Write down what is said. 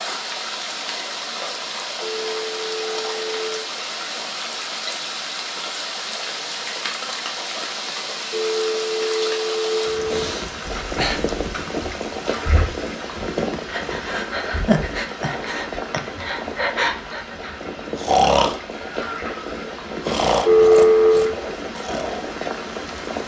(no speech)